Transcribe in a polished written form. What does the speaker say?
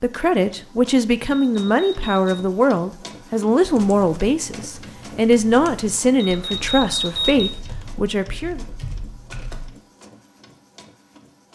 The credit, which is becoming the money power of the world, has little moral basis, and is not a synonym for trust or faith, which are purely